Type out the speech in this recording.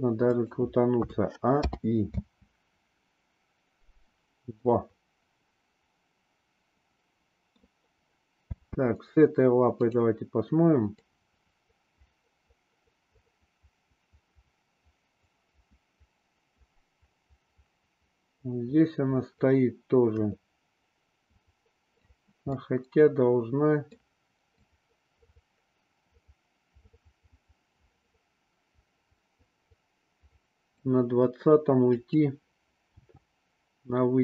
даже крутануться. А и В. Так, с этой лапой давайте посмотрим. Здесь она стоит тоже. А хотя должна... на 20-м уйти на